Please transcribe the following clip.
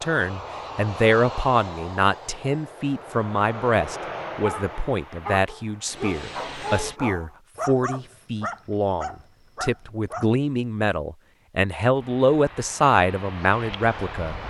turn, and there upon me, not 10 feet from my breast, was the point of that huge spear, a spear 40 feet long, tipped with gleaming metal, and held low at the side of a mounted replica